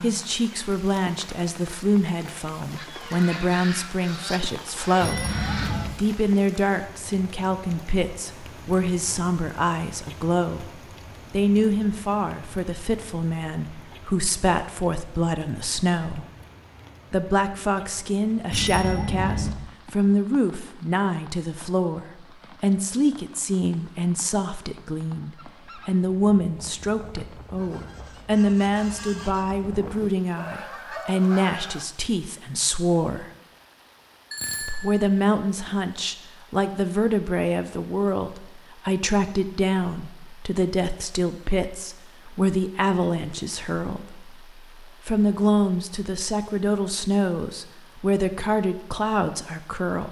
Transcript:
His cheeks were blanched as the flume-head foam when the brown spring freshets flow. Deep in their dark, sin-calcined pits were his somber eyes aglow. They knew him far for the fitful man who spat forth blood on the snow. The black fox skin a shadow cast from the roof nigh to the floor, and sleek it seemed and soft it gleamed, and the woman stroked it o'er. And the man stood by with a brooding eye, and gnashed his teeth and swore. Where the mountains hunch like the vertebrae of the world, I tracked it down to the death-stilled pits where the avalanche is hurled. From the gloams to the sacerdotal snows, where the carded clouds are curled,